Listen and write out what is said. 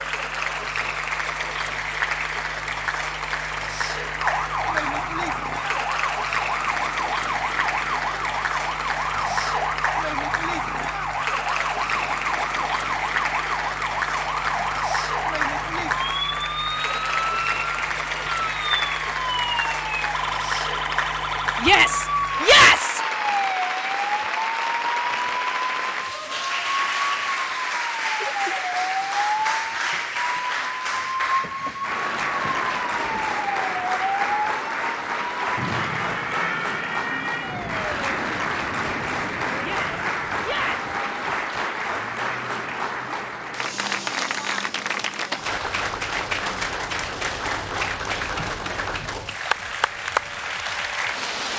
Yes! Yes! Yes! Yes!